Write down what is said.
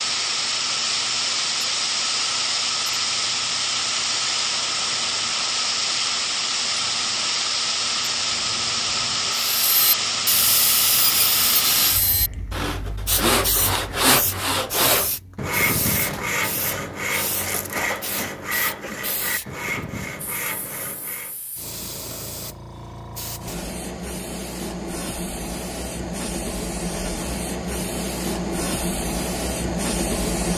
(no speech)